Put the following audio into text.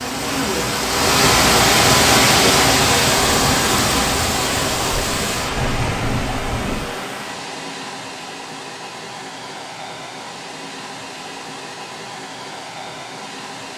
(no speech)